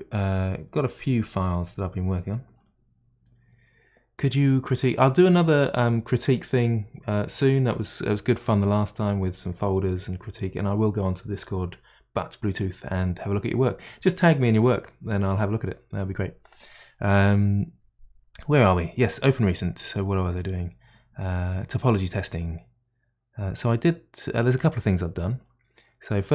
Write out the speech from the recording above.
got a few files that I've been working on. Could you critique? I'll do another critique thing soon. It was good fun the last time with some folders and critique, and I will go onto Discord, Bats Bluetooth, and have a look at your work. Just tag me in your work, then I'll have a look at it. That'll be great. Where are we? Yes, OpenRecent. So what was I doing? Topology testing. So I did. There's a couple of things I've done. So